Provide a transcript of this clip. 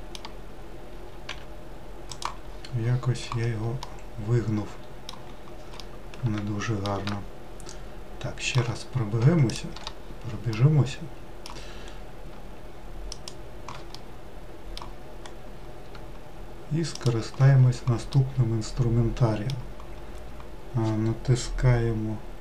Якось я його вигнув не дуже гарно. Так, ще раз пробіжимося. І скористаємось наступним інструментарієм. Натискаємо